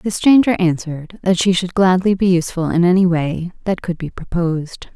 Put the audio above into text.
The stranger answered that she should gladly be useful in any way that could be proposed.